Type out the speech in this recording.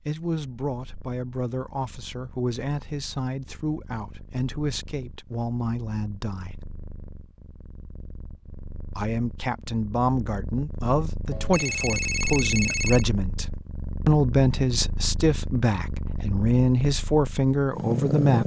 It was brought by a brother officer who was at his side throughout and who escaped while my lad died. I am Captain Baumgarten of the 24th Posen Regiment. Colonel bent his stiff back and ran his forefinger over the map